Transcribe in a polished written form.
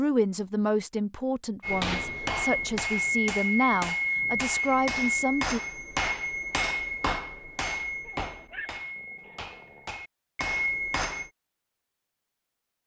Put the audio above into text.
Ruins of the most important ones, such as we see them now, are described in some